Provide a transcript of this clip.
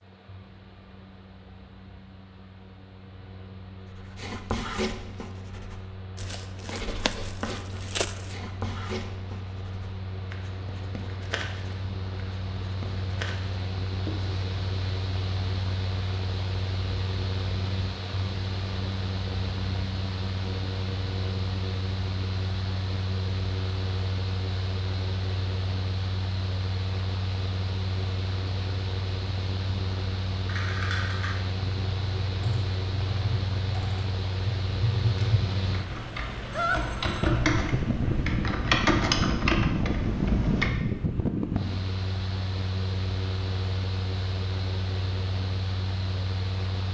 (no speech)